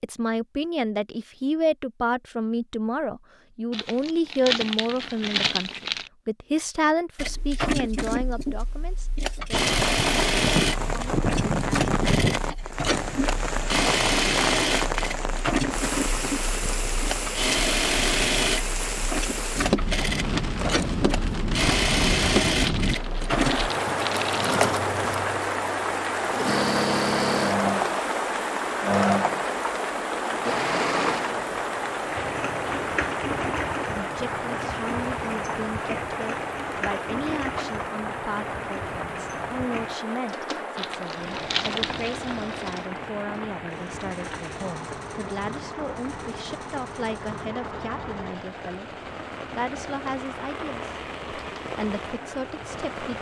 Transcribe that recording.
It's my opinion that if he were to part from me tomorrow, you would only hear the more of him in the country. With his talent for speaking and drawing up documents, she meant, said Sylvia, as with Grace on one side and Flora on the other, they started for home. Could Ladislaw won't be shipped off like a head of cattle, my dear fellow. Ladislaw has his ideas. And the quixotic step he